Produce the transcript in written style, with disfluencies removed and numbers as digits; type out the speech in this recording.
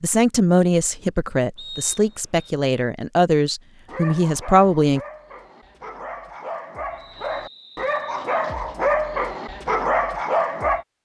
The sanctimonious hypocrite, the sleek speculator, and others whom he has probably